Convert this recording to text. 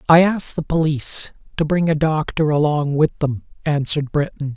"I asked the police to bring a doctor along with them," answered Britton.